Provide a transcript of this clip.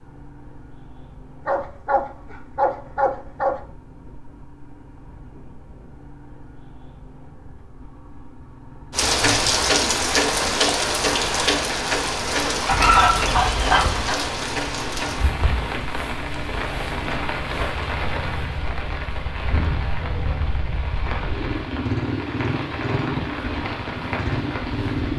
(no speech)